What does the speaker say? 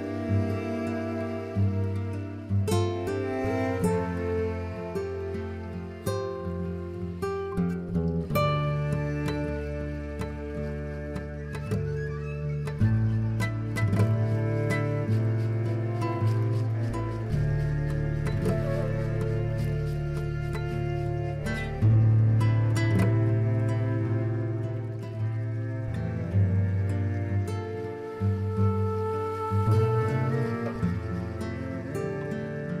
(no speech)